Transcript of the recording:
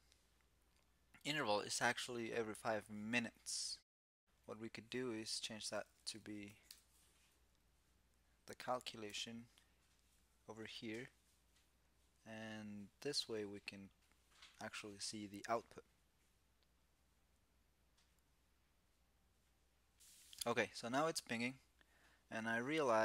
interval is actually every 5 minutes. What we could do is change that to be the calculation over here, and this way we can actually see the output. Okay, so now it's pinging, and I realize